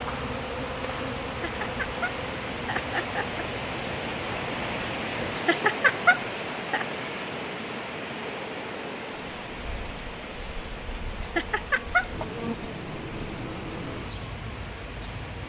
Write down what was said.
(no speech)